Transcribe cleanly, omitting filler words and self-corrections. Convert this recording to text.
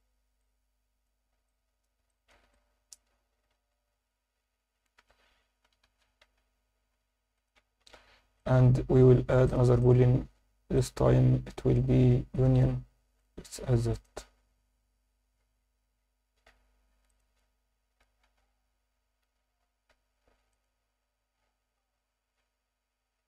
And we will add another boolean. This time it will be union. Let's add that.